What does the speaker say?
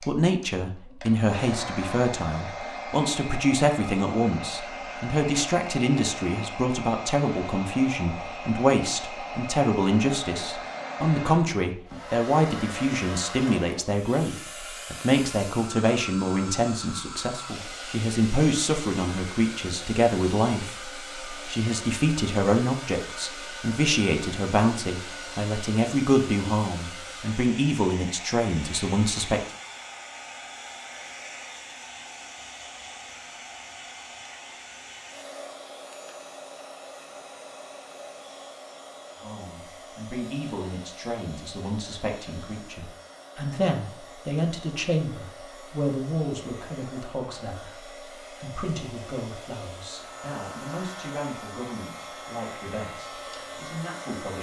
But nature, in her haste to be fertile, wants to produce everything at once, and her distracted industry has brought about terrible confusion and waste and terrible injustice. On the contrary, their wider diffusion stimulates their growth, and makes their cultivation more intense and successful. She has imposed suffering on her creatures together with life. She has defeated her own objects, and vitiated her bounty by letting every good do harm, and bring evil in its train to some unsuspected. Creature. And then they entered a chamber where the walls were covered with hog's leather and printed with gold flowers. Now, the most tyrannical government, like the best, is a natural product